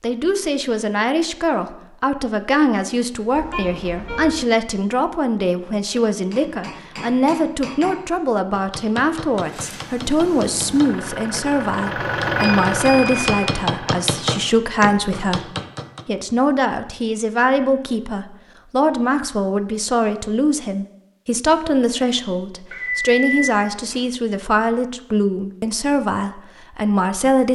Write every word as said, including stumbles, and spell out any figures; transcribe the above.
They do say she was an Irish girl, out of a gang as used to work near here, and she let him drop one day when she was in liquor, and never took no trouble about him afterwards. Her tone was smooth and servile, and Marcella disliked her as she shook hands with her. Yet no doubt he is a valuable keeper. Lord Maxwell would be sorry to lose him. He stopped on the threshold, straining his eyes to see through the firelit gloom, and servile, and Marcella